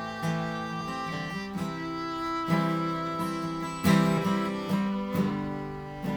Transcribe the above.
(no speech)